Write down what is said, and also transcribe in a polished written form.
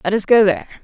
Let us go there.